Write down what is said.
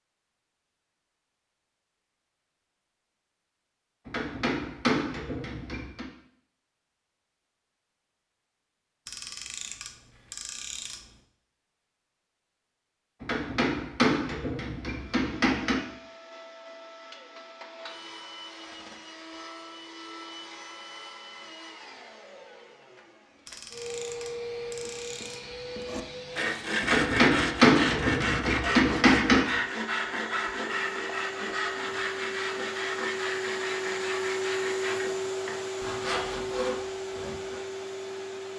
(no speech)